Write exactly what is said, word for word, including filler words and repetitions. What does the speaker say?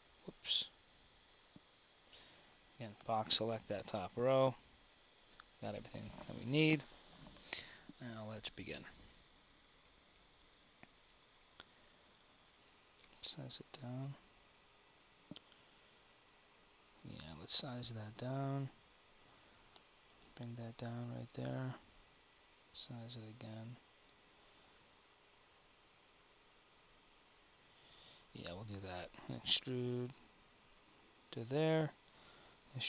Whoops. Again, box select that top row. Got everything that we need. Now let's begin. Size it down. Yeah, let's size that down. Bring that down right there. Size it again. Yeah, we'll do that. Extrude to there.